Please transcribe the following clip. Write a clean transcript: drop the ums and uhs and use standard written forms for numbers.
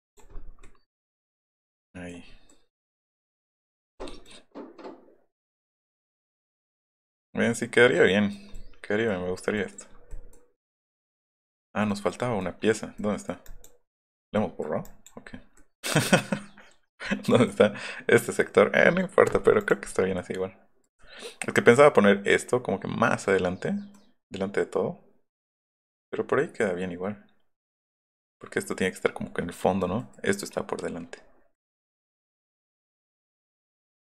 Ahí. Ven, sí, quedaría bien. Quedaría bien, me gustaría esto. Ah, nos faltaba una pieza. ¿Dónde está? ¿La hemos borrado? Ok. ¿Dónde está este sector? No importa, pero creo que está bien así igual. Es que pensaba poner esto como que más adelante. Delante de todo. Pero por ahí queda bien igual. Porque esto tiene que estar como que en el fondo, ¿no? Esto está por delante.